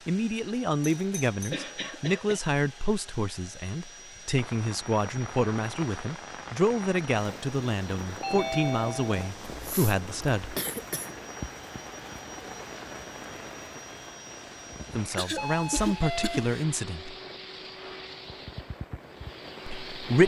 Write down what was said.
Immediately on leaving the governor's, Nicholas hired post horses and, taking his squadron quartermaster with him, drove at a gallop to the landowner 14 miles away, who had the stud. Themselves around some particular incident.